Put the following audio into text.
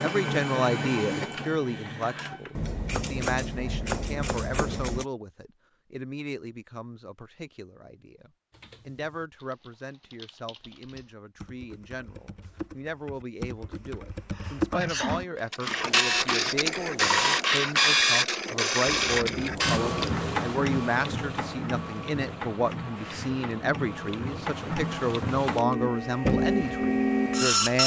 Every general idea is purely intellectual. If the imagination is tampered ever so little with it, it immediately becomes a particular idea. Endeavor to represent to yourself the image of a tree in general. You never will be able to do it. In spite of all your efforts, it will appear big or little, thin or tough, of a bright or a deep color, and were you master to see nothing in it but what can be seen in every tree, such a picture would no longer resemble any tree. Good man